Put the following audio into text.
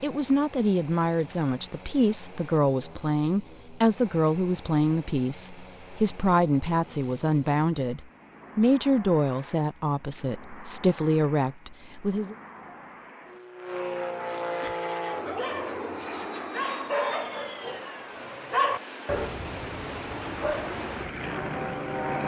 It was not that he admired so much the piece the girl was playing as the girl who was playing the piece. His pride in Patsy was unbounded. Major Doyle sat opposite, stiffly erect, with his